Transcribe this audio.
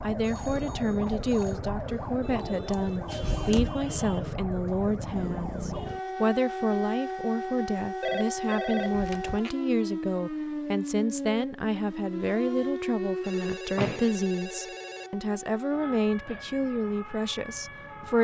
I therefore determined to do as Dr. Corbett had done, leave myself in the Lord's hands. Whether for life or for death, this happened more than 20 years ago, and since then I have had very little trouble from that dread disease, and has ever remained peculiarly precious, for